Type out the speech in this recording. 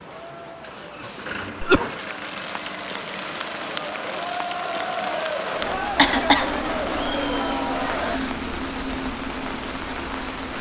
(no speech)